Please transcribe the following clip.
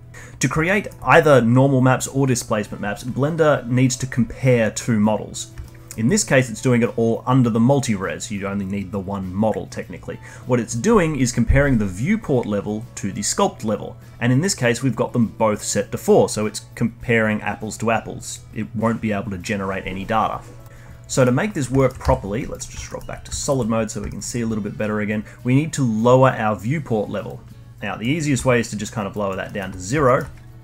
To create either normal maps or displacement maps, Blender needs to compare two models. In this case, it's doing it all under the multi-res. You only need the one model, technically. What it's doing is comparing the viewport level to the sculpt level. And in this case, we've got them both set to 4, so it's comparing apples to apples. It won't be able to generate any data. So to make this work properly, let's just drop back to solid mode so we can see a little bit better again. We need to lower our viewport level. Now, the easiest way is to just kind of lower that down to 0.